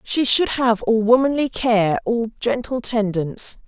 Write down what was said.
She should have all womanly care, all gentle tendance.